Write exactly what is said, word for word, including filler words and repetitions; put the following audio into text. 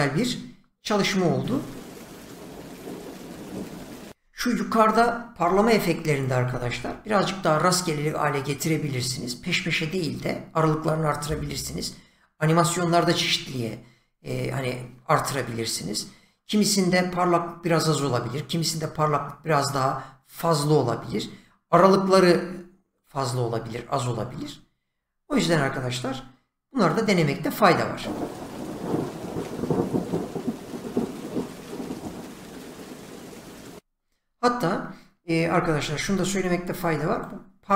bir çalışma oldu. Şu yukarıda parlama efektlerinde arkadaşlar birazcık daha rastgele hale getirebilirsiniz. Peş peşe değil de aralıklarını artırabilirsiniz. Animasyonlarda çeşitliliğe e, hani artırabilirsiniz. Kimisinde parlaklık biraz az olabilir. Kimisinde parlaklık biraz daha fazla olabilir. Aralıkları fazla olabilir, az olabilir. O yüzden arkadaşlar bunları da denemekte fayda var. Hatta e, arkadaşlar şunu da söylemekte fayda var.